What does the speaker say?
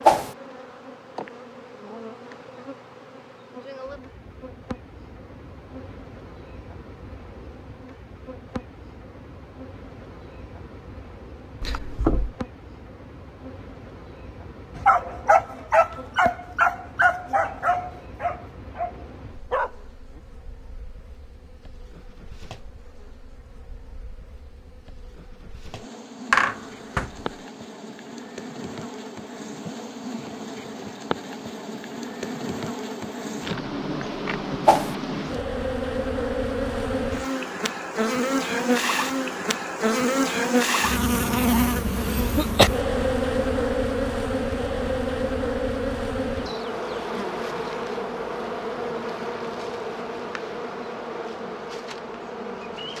(no speech)